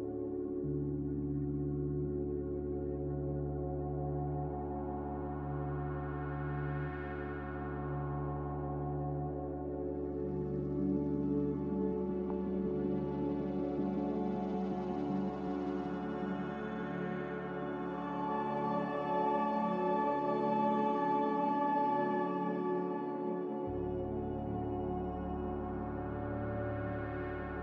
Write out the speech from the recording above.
(no speech)